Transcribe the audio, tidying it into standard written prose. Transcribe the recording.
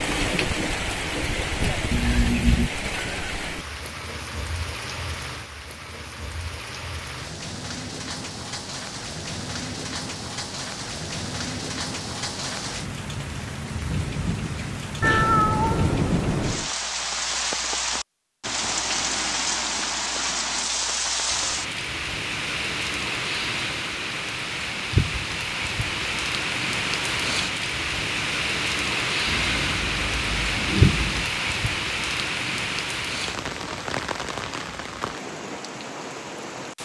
(no speech)